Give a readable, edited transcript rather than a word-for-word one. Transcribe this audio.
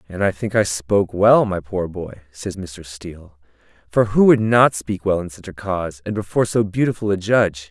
"And I think I spoke well, my poor boy," says Mr. Steele. "For who would not speak well in such a cause, and before so beautiful a judge?